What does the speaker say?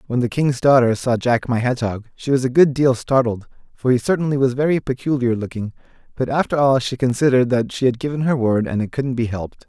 When the king's daughter saw Jack my Hedgehog, she was a good deal startled, for he certainly was very peculiar looking, but after all she considered that she had given her word and it couldn't be helped.